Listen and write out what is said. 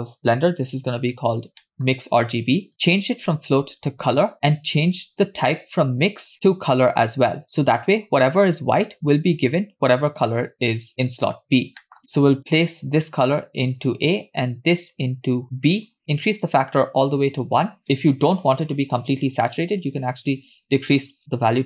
of Blender. This is going to be called Mix RGB. Change it from float to color and change the type from mix to color as well. So that way, whatever is white will be given whatever color is in slot B. So we'll place this color into A and this into B. Increase the factor all the way to 1. If you don't want it to be completely saturated, you can actually decrease the value